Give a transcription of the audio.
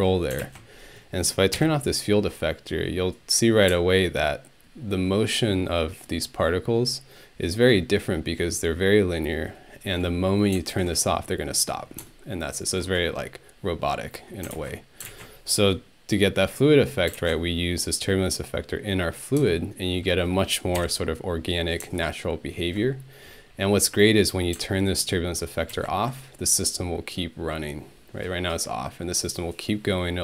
control there. And so if I turn off this field effector, you'll see right away that the motion of these particles is very different because they're very linear, and the moment you turn this off, they're going to stop. And that's it. So it's very like robotic in a way. So to get that fluid effect right, we use this turbulence effector in our fluid, and you get a much more sort of organic, natural behavior. And what's great is when you turn this turbulence effector off, the system will keep running. Right now it's off, and the system will keep going.